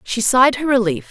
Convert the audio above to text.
She sighed her relief.